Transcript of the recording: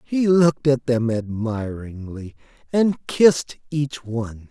He looked at them admiringly and kissed each one.